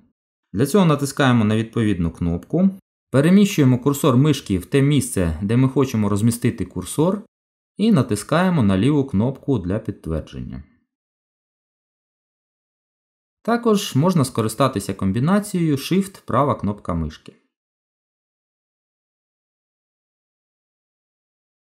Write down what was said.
Для цього натискаємо на відповідну кнопку, переміщуємо курсор мишки в те місце, де ми хочемо розмістити курсор, і натискаємо на ліву кнопку для підтвердження. Також можна скористатися комбінацією Shift права кнопка мишки.